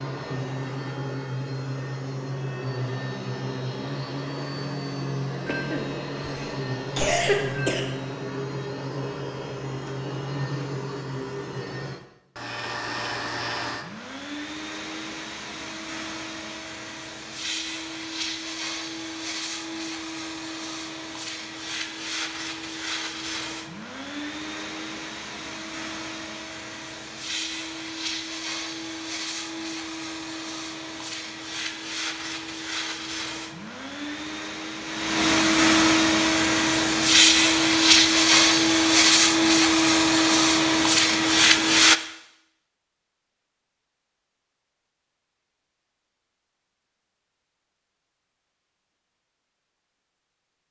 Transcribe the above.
(no speech)